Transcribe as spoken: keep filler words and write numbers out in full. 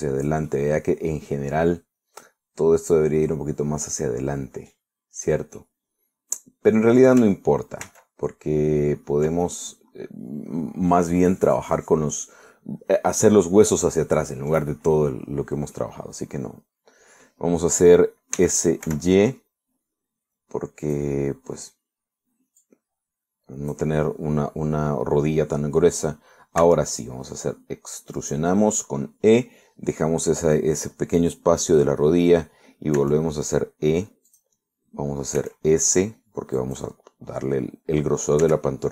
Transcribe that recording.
hacia adelante. Vea que en general todo esto debería ir un poquito más hacia adelante, ¿cierto? Pero en realidad no importa, porque podemos eh, más bien trabajar con los, eh, hacer los huesos hacia atrás en lugar de todo lo que hemos trabajado. Así que no. Vamos a hacer ese Y, porque pues no tener una, una rodilla tan gruesa. Ahora sí, vamos a hacer, extrusionamos con E, dejamos esa, ese pequeño espacio de la rodilla y volvemos a hacer E. Vamos a hacer S, porque vamos a darle el, el grosor de la pantorrilla.